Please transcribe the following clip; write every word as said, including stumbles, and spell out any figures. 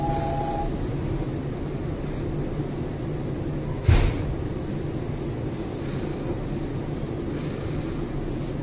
(no speech)